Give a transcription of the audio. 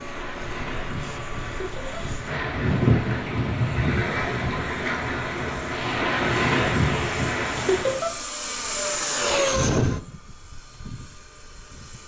(no speech)